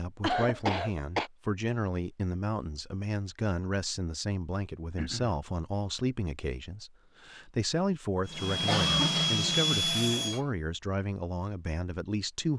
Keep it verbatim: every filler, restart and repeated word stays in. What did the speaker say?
up with rifle in hand, for generally in the mountains a man's gun rests in the same blanket with himself on all sleeping occasions, they sallied forth to reconnoiter and discovered a few warriors driving along a band of at least two